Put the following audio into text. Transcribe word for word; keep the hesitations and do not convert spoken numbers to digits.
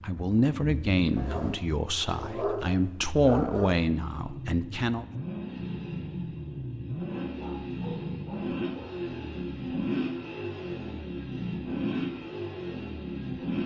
I will never again come to your side. I am torn away now and cannot.